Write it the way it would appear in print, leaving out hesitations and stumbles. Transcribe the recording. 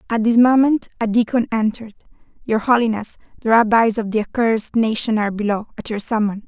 At this moment, a deacon entered. "Your Holiness, the rabbis of the accursed nation are below, at your summons."